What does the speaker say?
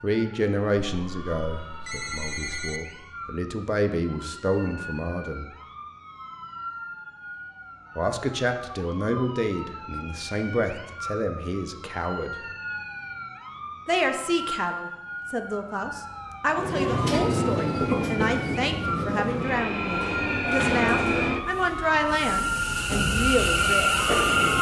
3 generations ago, said the Maldives War, a little baby was stolen from Arden. I ask a chap to do a noble deed and in the same breath to tell him he is a coward. They are sea cattle, said little Klaus. I will tell you the whole story, and I thank you for having drowned me, because now I'm on dry land and really rich.